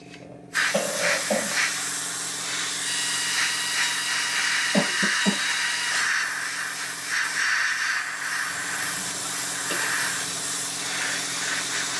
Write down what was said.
(no speech)